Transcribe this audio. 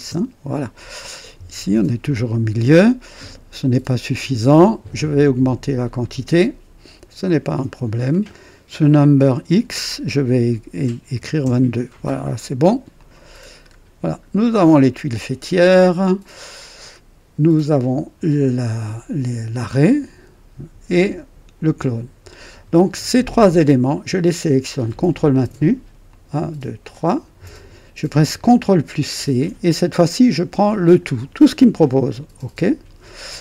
Voilà. Ici, on est toujours au milieu. Ce n'est pas suffisant. Je vais augmenter la quantité. Ce n'est pas un problème. Ce number X, je vais écrire 22. Voilà, c'est bon. Voilà, nous avons les tuiles fêtières. Nous avons l'arrêt et le clone. Donc, ces trois éléments, je les sélectionne. CTRL maintenu. 1, 2, 3. Je presse CTRL plus C. Et cette fois-ci, je prends le tout. Tout ce qu'il me propose. OK.